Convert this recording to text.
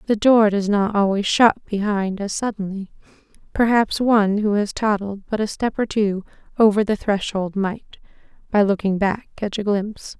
The door does not always shut behind us suddenly. Perhaps one who has toddled but a step or two over the threshold might, by looking back, catch a glimpse.